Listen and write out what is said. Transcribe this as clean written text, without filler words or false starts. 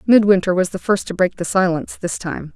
Midwinter was the first to break the silence this time.